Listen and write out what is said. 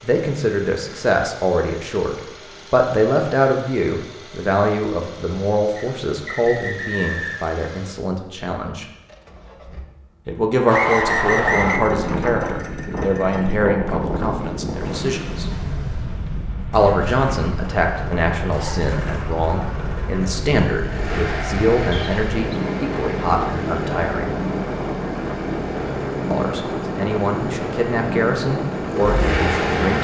They considered their success already assured, but they left out of view the value of the moral forces called into being by their insolent challenge. It will give our courts a political and partisan character, thereby impairing public confidence in their decisions. Oliver Johnson attacked the national sin and wrong in the Standard with zeal and energy equally hot and untiring. Callers, anyone who should kidnap Garrison or who should bring